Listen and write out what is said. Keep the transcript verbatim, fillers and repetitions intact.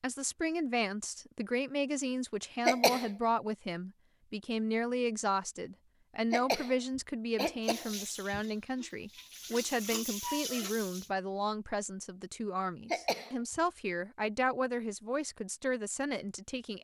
As the spring advanced, the great magazines which Hannibal had brought with him became nearly exhausted, and no provisions could be obtained from the surrounding country, which had been completely ruined by the long presence of the two armies. Himself here, I doubt whether his voice could stir the Senate into taking